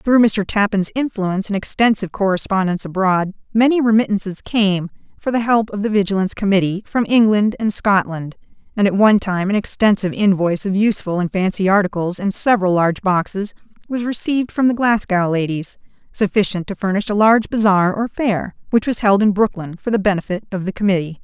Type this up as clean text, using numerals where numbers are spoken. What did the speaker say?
Through Mr. Tappan's influence and extensive correspondence abroad, many remittances came for the help of the Vigilance Committee from England and Scotland, and at one time an extensive invoice of useful and fancy articles in several large boxes was received from the Glasgow ladies, sufficient to furnish a large bazaar or fair, which was held in Brooklyn for the benefit of the committee.